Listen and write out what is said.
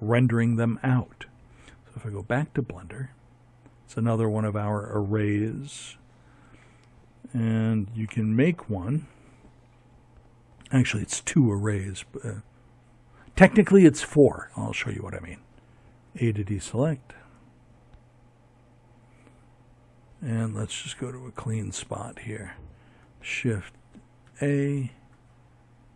rendering them out. So if I go back to Blender, it's another one of our arrays. And you can make one. Actually, it's 2 arrays. Technically, it's 4. I'll show you what I mean. A to deselect. And let's just go to a clean spot here. Shift A.